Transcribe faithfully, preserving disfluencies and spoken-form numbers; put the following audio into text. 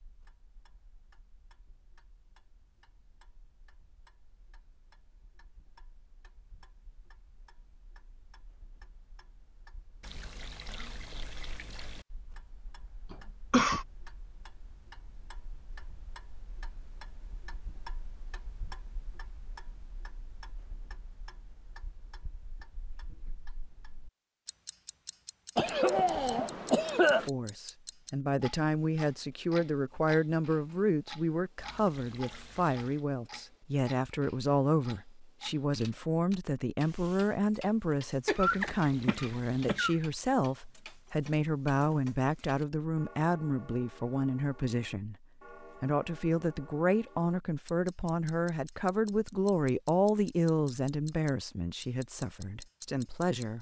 Force, and by the time we had secured the required number of roots, we were covered with fiery welts. Yet after it was all over, she was informed that the Emperor and Empress had spoken kindly to her, and that she herself had made her bow and backed out of the room admirably for one in her position, and ought to feel that the great honor conferred upon her had covered with glory all the ills and embarrassments she had suffered. And pleasure